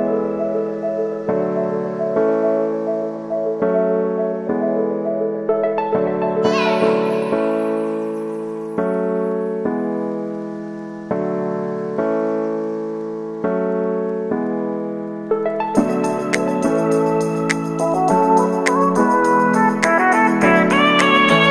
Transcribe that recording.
(no speech)